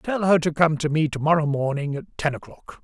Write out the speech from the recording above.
Tell her to come to me tomorrow morning at 10 o'clock.